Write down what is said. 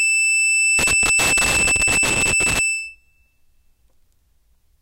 (no speech)